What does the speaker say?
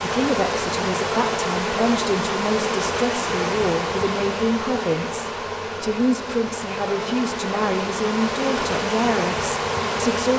The King of Exeter was at that time plunged into a most distressful war with a neighbouring province, to whose prince he had refused to marry his only daughter and heiress, as exhausted